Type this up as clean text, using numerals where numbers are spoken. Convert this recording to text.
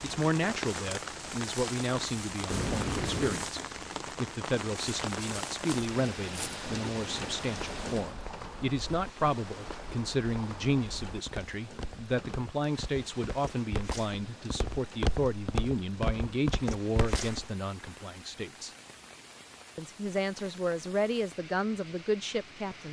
It's more natural death, and is what we now seem to be on the point to experience, if the federal system be not speedily renovated in a more substantial form. It is not probable, considering the genius of this country, that the complying states would often be inclined to support the authority of the Union by engaging in a war against the non-complying states. His answers were as ready as the guns of the good ship captain.